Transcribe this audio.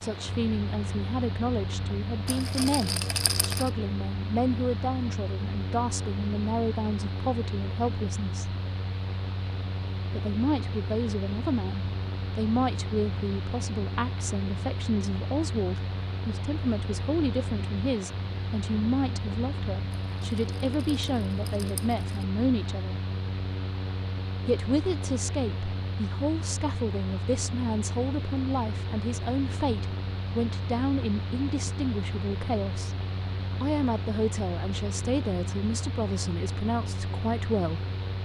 Such feeling as he had acknowledged to had been for men, struggling men who were downtrodden and gasping in the narrow bounds of poverty and helplessness. But they might with those of another man. They might with the possible acts and affections of Oswald, whose temperament was wholly different from his, and who might have loved her, should it ever be shown that they had met and known each other. Yet with its escape, the whole scaffolding of this man's hold upon life and his own fate went down in indistinguishable chaos. I am at the hotel and shall stay there till Mr. Brotherson is pronounced quite well.